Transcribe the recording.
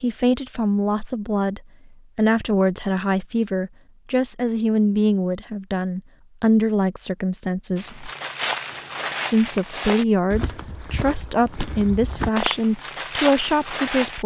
He fainted from loss of blood, and afterwards had a high fever, just as a human being would have done under like circumstances. Distance of 30 yards, trussed up in this fashion to a shopkeeper's